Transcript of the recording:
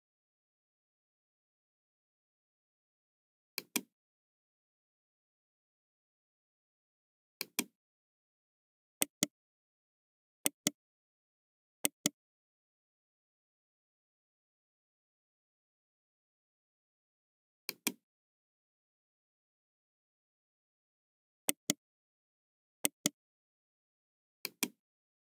(no speech)